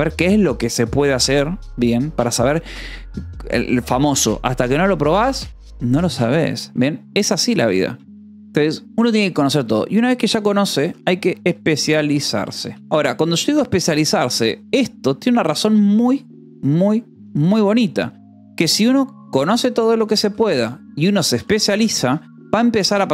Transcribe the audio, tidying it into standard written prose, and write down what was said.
ver qué es lo que se puede hacer bien para saber el famoso. Hasta que no lo probás, no lo sabés. Bien, es así la vida. Entonces, uno tiene que conocer todo. Y una vez que ya conoce, hay que especializarse. Ahora, cuando yo digo especializarse, esto tiene una razón muy bonita. Que si uno conoce todo lo que se pueda y uno se especializa, va a empezar a